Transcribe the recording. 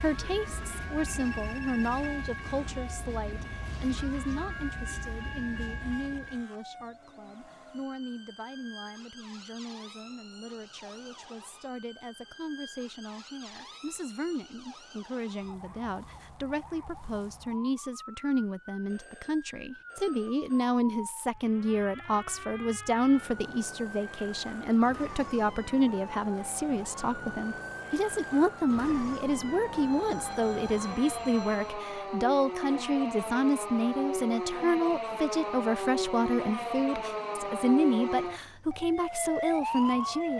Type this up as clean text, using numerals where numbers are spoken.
Her tastes were simple, her knowledge of culture slight, and she was not interested in the New English Art Club, nor in the dividing line between journalism and literature, which was started as a conversational hare. Mrs. Vernon, encouraging the doubt, directly proposed her niece's returning with them into the country. Tibby, now in his second year at Oxford, was down for the Easter vacation, and Margaret took the opportunity of having a serious talk with him. He doesn't want the money. It is work he wants, though it is beastly work. Dull country, dishonest natives, an eternal fidget over fresh water and food, as a ninny, but who came back so ill from Nigeria.